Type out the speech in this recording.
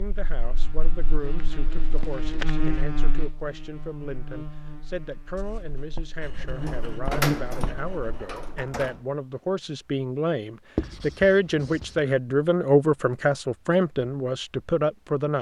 In the house, one of the grooms who took the horses, in answer to a question from Linton, said that Colonel and Mrs. Hampshire had arrived about an hour ago, and that, one of the horses being lame, the carriage in which they had driven over from Castle Frampton was to put up for the night.